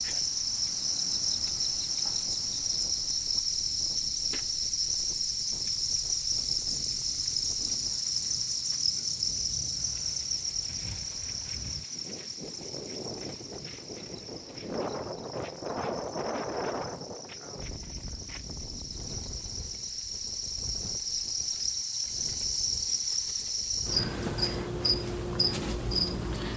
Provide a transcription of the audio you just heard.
(no speech)